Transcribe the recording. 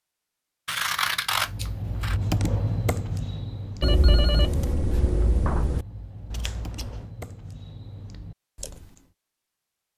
(no speech)